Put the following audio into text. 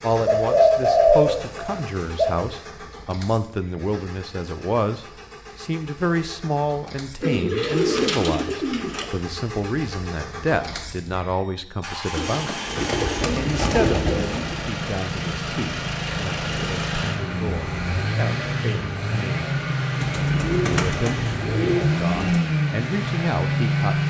All at once, this post of conjurer's house, a month in the wilderness as it was, seemed very small and tame and civilized, for the simple reason that death did not always compass it about. Instead of this, he found in his teeth, with him, and reaching out, he caught